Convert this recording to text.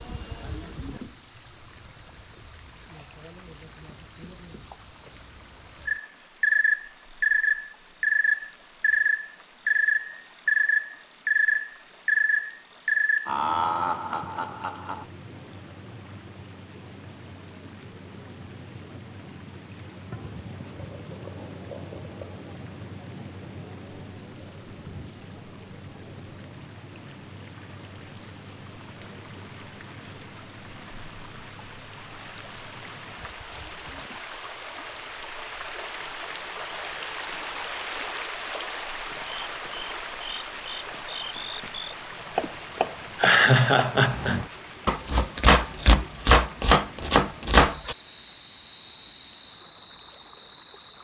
(no speech)